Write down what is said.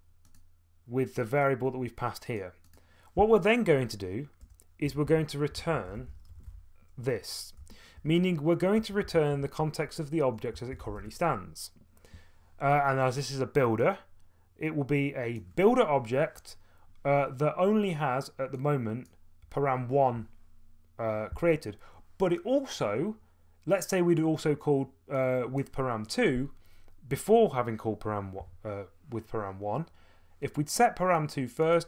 with the variable that we've passed here. What we're then going to do is we're going to return this, meaning we're going to return the context of the object as it currently stands. And as this is a builder, it will be a builder object that only has, at the moment, param1 created. But it also, let's say we'd also called with param2, before having called param with param1, if we'd set param2 first,